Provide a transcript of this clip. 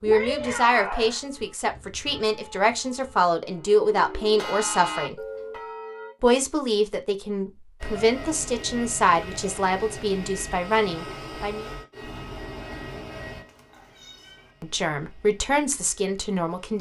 We remove desire of patients we accept for treatment if directions are followed and do it without pain or suffering. Boys believe that they can prevent the stitch in the side, which is liable to be induced by running, by germ returns the skin to normal condition.